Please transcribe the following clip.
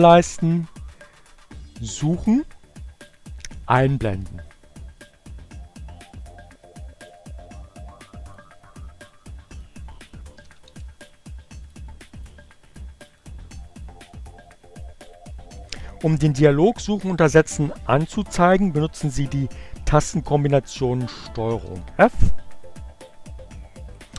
leisten, suchen, einblenden. Um den Dialog Suchen und Ersetzen anzuzeigen, benutzen Sie die Tastenkombination STRG F